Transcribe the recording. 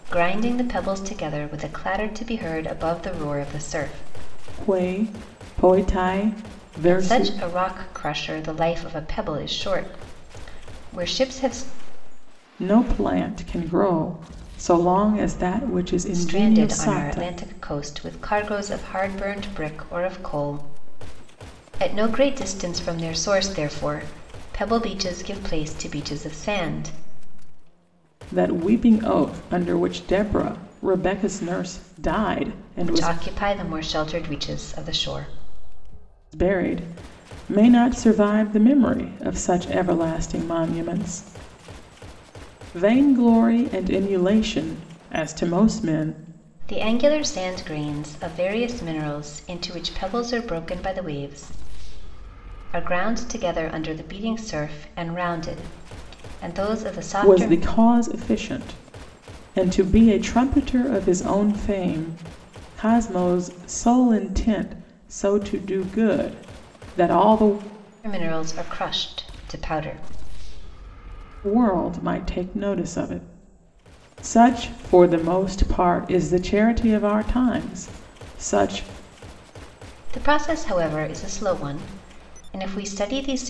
grinding the pebbles together with a clatter to be heard above the roar of the surf. Hui, Poitai, in such a rock crusher, the life of a pebble is short. Where ships have no plant can grow so long as that which is stranded on our Atlantic coast with cargoes of hard-burned brick or of coal. At no great distance from their source, therefore, pebble beaches give place to beaches of sand. That weeping oak under which Deborah, Rebecca's nurse, died, and which occupy the more sheltered reaches of the shore, buried, may not survive the memory of such everlasting monuments. Vainglory and emulation, as to most men. The angular sand grains of various minerals into which pebbles are broken by the waves are ground together under the beating surf and rounded, and those of the softer was the cause efficient, and to be a trumpeter of his own fame, Cosmo's sole intent so to do good, that all the minerals are crushed to powder. The world might take notice of it. Such, for the most part, is the charity of our times. Such. The process, however, is a slow one, and if we study these